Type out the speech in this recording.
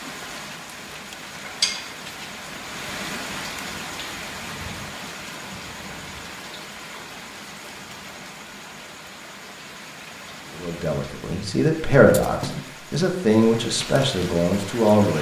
Delicately. See that paradox is a thing which especially belongs to all religions.